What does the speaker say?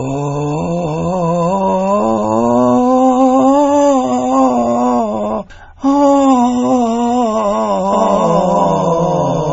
(no speech)